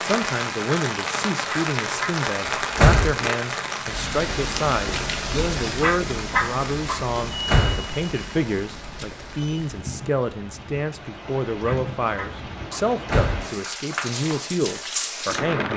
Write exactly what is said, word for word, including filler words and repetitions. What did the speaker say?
Sometimes the women would cease beating the skin bag, clap their hands, and strike their thighs, yelling the words of the corroboree song. The painted figures, like fiends and skeletons, danced before the row of fires. Himself ducked to escape the muleteers, or hanged